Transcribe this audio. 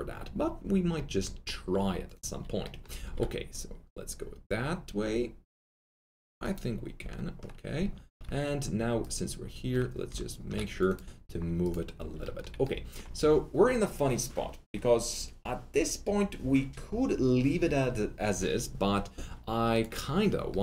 that, but we might just try it at some point. Okay, so let's go that way. I think we can. Okay, and now since we're here, let's just make sure to move it a little bit. Okay, so we're in a funny spot because at this point we could leave it as is, but I kind of